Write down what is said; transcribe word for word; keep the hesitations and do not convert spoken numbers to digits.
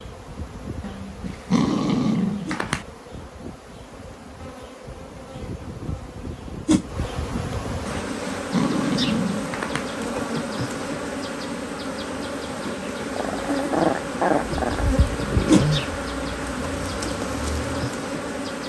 (no speech)